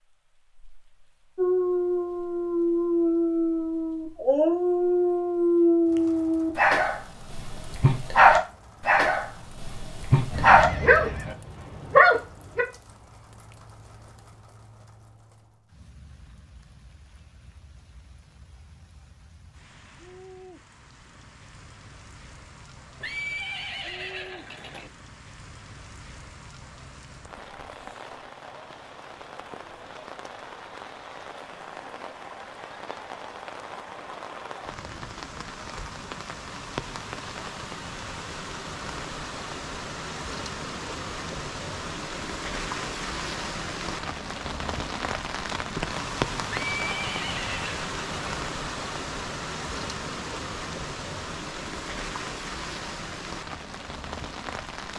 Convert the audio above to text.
(no speech)